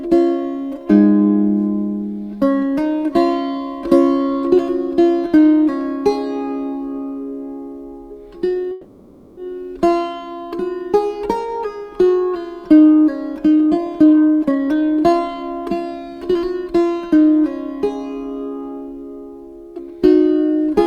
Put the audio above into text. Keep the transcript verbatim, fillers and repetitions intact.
(no speech)